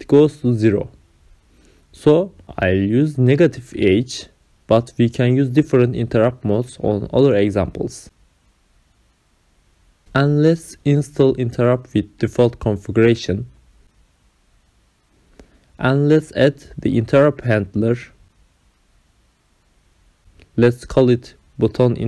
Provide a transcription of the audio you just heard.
it goes to 0. So I'll use negative H, but we can use different interrupt modes on other examples. And let's install interrupt with default configuration. And let's add the interrupt handler. Let's call it button